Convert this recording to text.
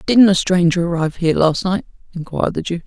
Didn't a stranger arrive here last night?" inquired the Jew.